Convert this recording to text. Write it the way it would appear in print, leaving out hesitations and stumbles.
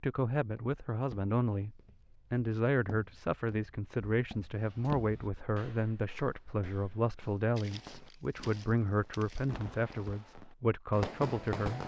to cohabit with her husband only, and desired her to suffer these considerations to have more weight with her than the short pleasure of lustful dallying, which would bring her to repentance afterwards, would cause trouble to her,